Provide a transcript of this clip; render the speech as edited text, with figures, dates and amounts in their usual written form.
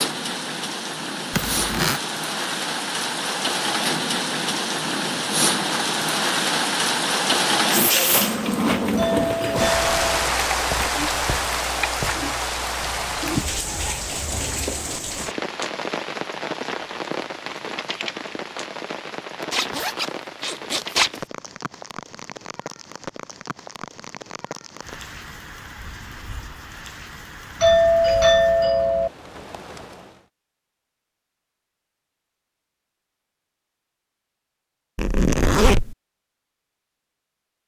(no speech)